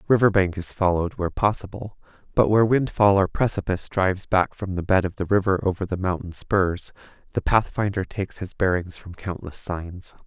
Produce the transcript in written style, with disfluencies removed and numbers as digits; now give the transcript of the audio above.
Riverbank is followed where possible, but where windfall or precipice drives back from the bed of the river over the mountain spurs, the pathfinder takes his bearings from countless signs.